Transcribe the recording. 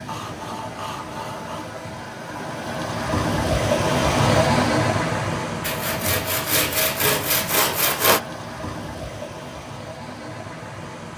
(no speech)